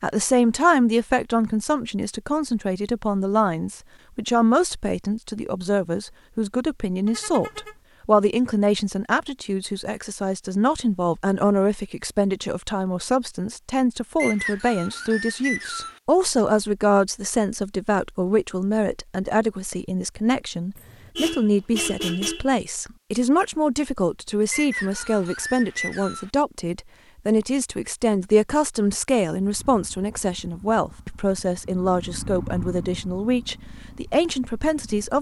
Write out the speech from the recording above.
At the same time, the effect on consumption is to concentrate it upon the lines, which are most patent to the observers whose good opinion is sought, while the inclinations and aptitudes whose exercise does not involve an honorific expenditure of time or substance tends to fall into abeyance through disuse. Also, as regards the sense of devout or ritual merit and adequacy in this connection, little need be said in this place. It is much more difficult to recede from a scale of expenditure once adopted than it is to extend the accustomed scale in response to an accession of wealth. Process in larger scope and with additional reach, the ancient propensities of